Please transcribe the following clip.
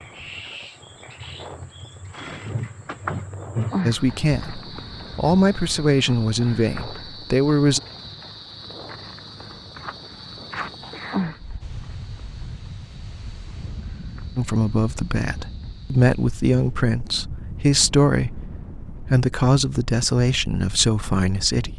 as we can. All my persuasion was in vain. They were from above the bed, met with the young prince, his story, and the cause of the desolation of so fine a city.